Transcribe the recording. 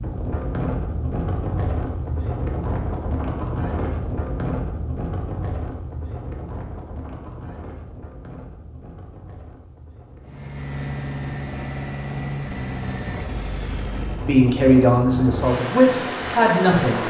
Being carried on as an assault of wit had nothing